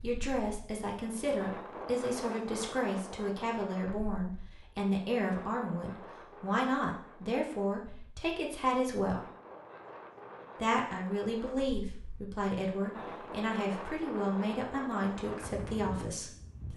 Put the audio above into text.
Your dress, as I consider it, is a sort of disgrace to a cavalier born, and the heir of Arnwood. Why not, therefore, take its hat as well?" "That I really believe," replied Edward, "and I have pretty well made up my mind to accept the office."